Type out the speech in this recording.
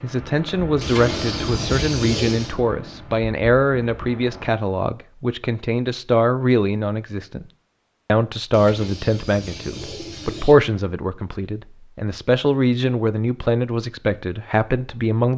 His attention was directed to a certain region in Taurus by an error in a previous catalogue, which contained a star really non-existent, down to stars of the 10th magnitude, but portions of it were completed, and the special region where the new planet was expected happened to be among